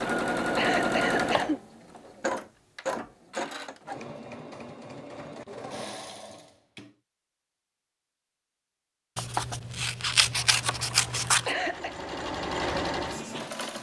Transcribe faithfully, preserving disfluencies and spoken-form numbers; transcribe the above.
(no speech)